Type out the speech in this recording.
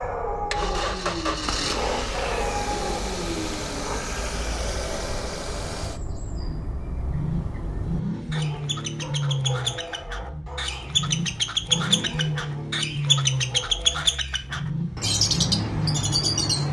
(no speech)